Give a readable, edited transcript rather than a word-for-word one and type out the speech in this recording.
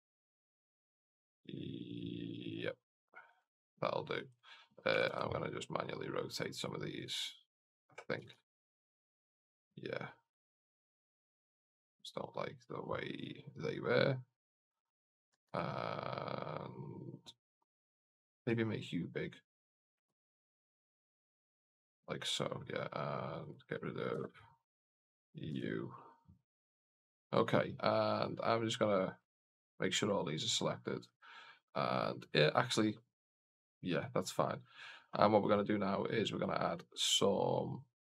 Yep, that'll do. I'm going to just manually rotate some of these, I think. Yeah. Just don't like the way they were. And maybe make you big. Like so, yeah. And get rid of you. Okay, and I'm just going to make sure all these are selected. And it actually, yeah, that's fine. And what we're going to do now is we're going to add some